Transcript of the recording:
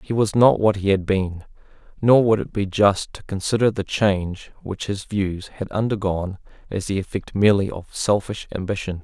He was not what he had been, nor would it be just to consider the change which his views had undergone as the effect merely of selfish ambition.